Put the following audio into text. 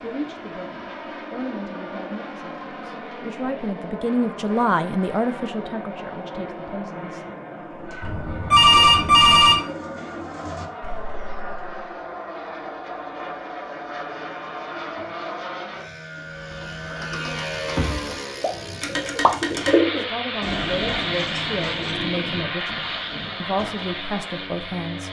To reach the village, ornamented with magnificent fruits, which ripen at the beginning of July in the artificial temperature which takes the place of the sun. Started on the road towards the field, which is the making of ritual, convulsively pressed with both hands.